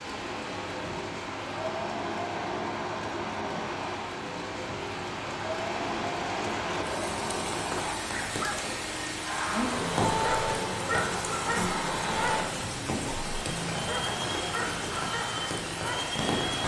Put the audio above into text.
(no speech)